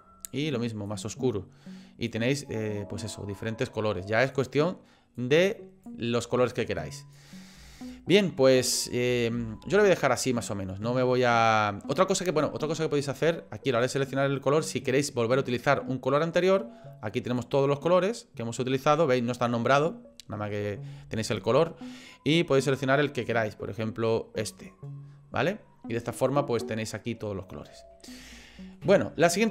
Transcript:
Y lo mismo, más oscuro. Y tenéis, pues eso, diferentes colores. Ya es cuestión de los colores que queráis. Bien, pues yo lo voy a dejar así más o menos. No me voy a... Otra cosa que podéis hacer, aquí a la hora de seleccionar el color, si queréis volver a utilizar un color anterior, aquí tenemos todos los colores que hemos utilizado, veis, no están nombrados, nada más que tenéis el color, y podéis seleccionar el que queráis, por ejemplo este, ¿vale? Y de esta forma pues tenéis aquí todos los colores. Bueno, la siguiente